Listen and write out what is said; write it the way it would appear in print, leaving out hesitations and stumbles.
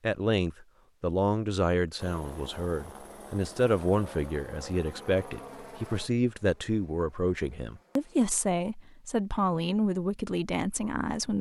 At length, the long-desired sound was heard, and instead of one figure, as he had expected, he perceived that two were approaching him. "What do you say?" said Pauline, with wickedly dancing eyes, when